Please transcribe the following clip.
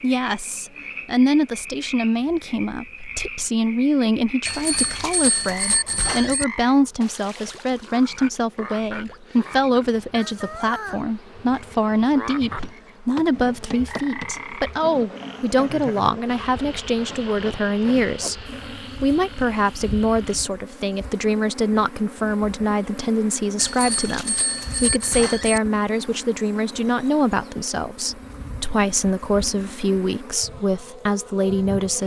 Yes. And then at the station a man came up, tipsy and reeling, and he tried to collar Fred, and overbalanced himself as Fred wrenched himself away, and fell over the edge of the platform. Not far, not deep, not above 3 feet. But oh! We don't get along, and I haven't exchanged a word with her in years. We might perhaps ignore this sort of thing if the dreamers did not confirm or deny the tendencies ascribed to them. We could say that they are matters which the dreamers do not know about themselves. Twice in the course of a few weeks, with, as the lady notices,